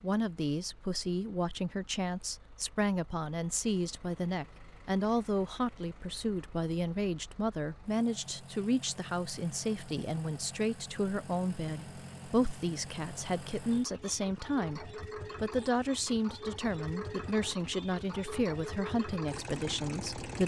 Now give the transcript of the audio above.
One of these, Pussy, watching her chance, sprang upon and seized by the neck, and although hotly pursued by the enraged mother, managed to reach the house in safety and went straight to her own bed. Both these cats had kittens at the same time, but the daughter seemed determined that nursing should not interfere with her hunting expeditions. The